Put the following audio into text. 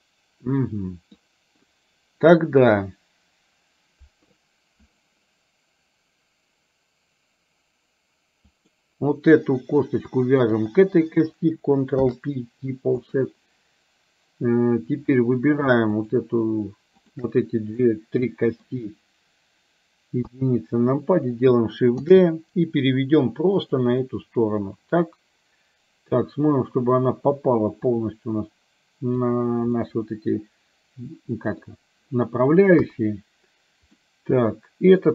Угу. Тогда вот эту косточку вяжем к этой кости, Ctrl-P, Shift. Теперь выбираем вот эти три кости, единицы на нампаде, делаем Shift-D и переведем просто на эту сторону. Так, смотрим, чтобы она попала полностью у нас на наши вот эти направляющие. Так, и этот